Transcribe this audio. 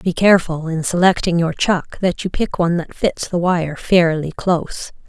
Be careful in selecting your chuck that you pick one that fits the wire fairly close.